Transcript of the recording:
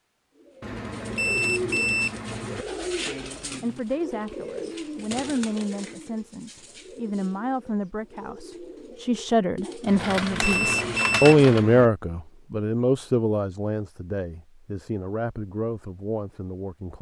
And for days afterwards, whenever Minnie meant the Simpsons, even a mile from the brick house, she shuddered and held her peace. Only in America, but in most civilized lands today, is seen a rapid growth of warmth in the working class.